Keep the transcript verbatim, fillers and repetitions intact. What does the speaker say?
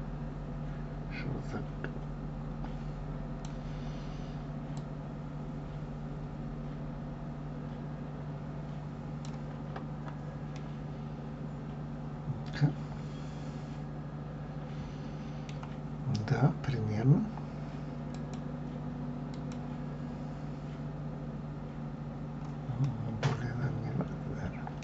شو ذك Да, примерно.